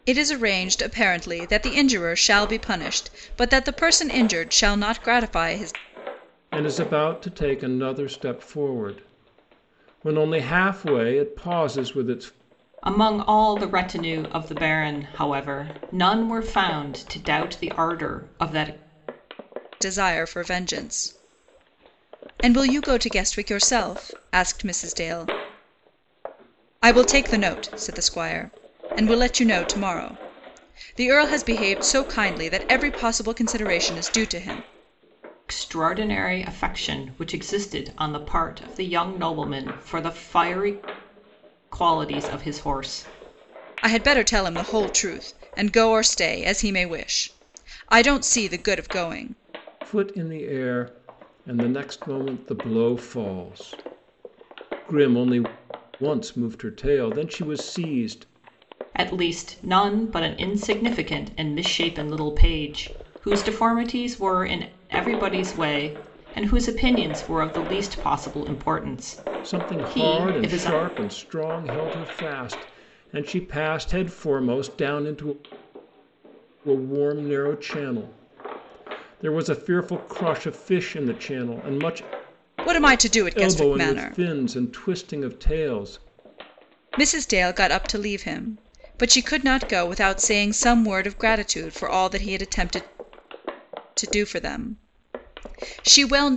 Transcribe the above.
It is arranged, apparently, that the injurer shall be punished, but that the person injured shall not gratify his and is about to take another step forward. When only halfway, it pauses with its Among all the retinue of the Baron, however, none were found to doubt the ardor of that desire for vengeance. "And will you go to Guestwick yourself?" asked Mrs. Dale. "I will take the note," said the squire, "and will let you know to morrow. The Earl has behaved so kindly that every possible consideration is due to him." Extraordinary affection which existed on the part of the young nobleman for the fiery qualities of his horse. "I had better tell him the whole truth, and go or stay, as he may wish. I don't see the good of going." Foot in the air, and the next moment the blow falls. Grim only once moved her tail, then she was seized. At least none but an insignificant and misshapen little page, whose deformities were in everybody's way, and whose opinions were of the least possible importance. Something hard and sharp and strong held her fast, and she passed head foremost down into a warm, narrow channel. There was a fearful crush of fish in the channel, and much "What am I to do at Guestwick Manor?" With fins and twisting of tails. Mrs. Dale got up to leave him, but she could not go without saying some word of gratitude for all that he had attempted to do for them. She well